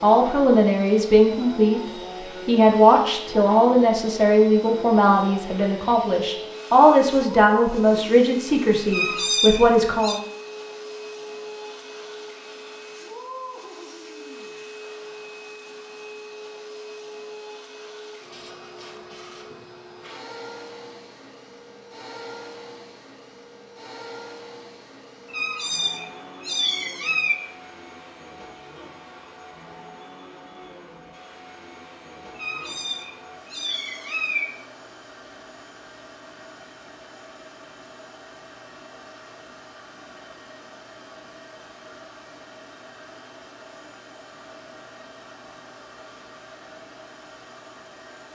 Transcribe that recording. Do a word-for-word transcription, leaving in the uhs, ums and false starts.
All preliminaries being complete, he had watched till all the necessary legal formalities had been accomplished. All this was done with the most rigid secrecy, with what is called